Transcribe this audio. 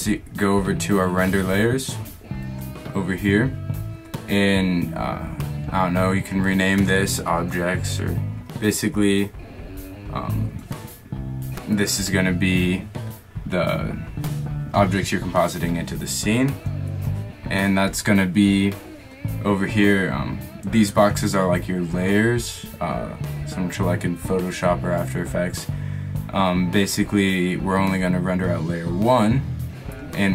Go over to our render layers over here, and I don't know, you can rename this objects, or basically this is going to be the objects you're compositing into the scene, and that's going to be over here. These boxes are like your layers, similar to like in Photoshop or After Effects. Basically we're only going to render out layer 1,